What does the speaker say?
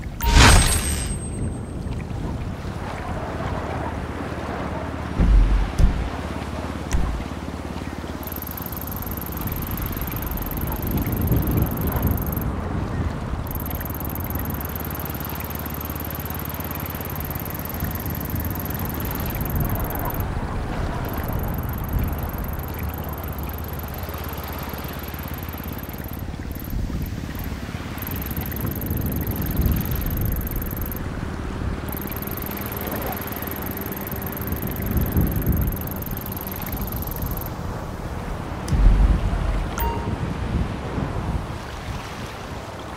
(no speech)